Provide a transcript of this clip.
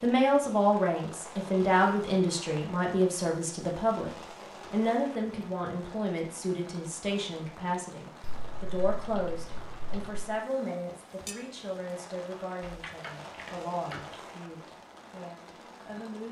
The males of all ranks, if endowed with industry, might be of service to the public, and none of them could want employment suited to his station and capacity. The door closed, and for several minutes the three children stood regarding each other, alarmed, mute, of a mood